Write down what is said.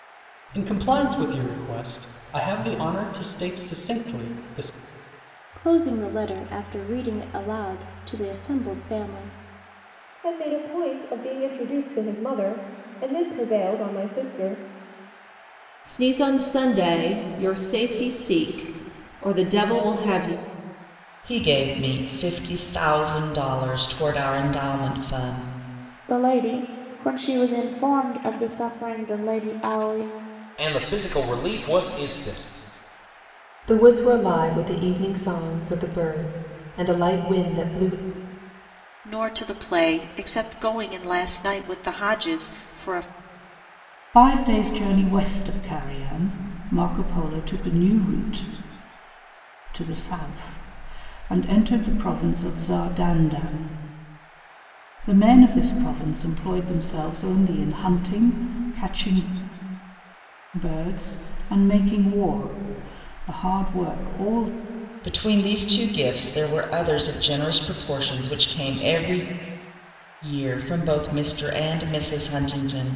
In compliance with your request, I have the honor to state succinctly this. Closing the letter after reading it aloud to the assembled family. I made a point of being introduced to his mother, and then prevailed on my sister. Sneeze on Sunday, your safety seek, or the devil will have you. He gave me $50,000 toward our endowment fund. The lady, when she was informed of the sufferings of Lady Aoi, and the physical relief was instant. The woods were alive with the evening songs of the birds, and a light wind that blew. Nor to the play, except going in last night with the Hodges for a 5 days' journey west of Carian. Marco Polo took a new route to the south, and entered the province of Zardandan. The men of this province employed themselves only in hunting, catching birds, and making war, a hard work all. Between these two gifts there were others of generous proportions which came every year from both Mr. and Mrs. Huntington.